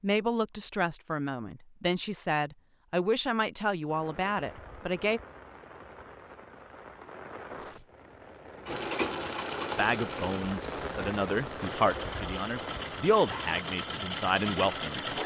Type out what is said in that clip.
Mabel looked distressed for a moment. Then she said, "I wish I might tell you all about it, but I gave Bag of bones," said another, whose heart took to the honor. "The old hag may sit inside and welcome you."